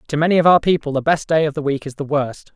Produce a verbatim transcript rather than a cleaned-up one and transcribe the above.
To many of our people, the best day of the week is the worst.